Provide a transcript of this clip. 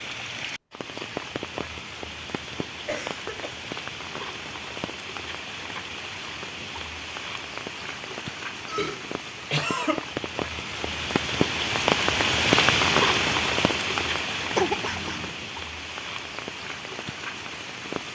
(no speech)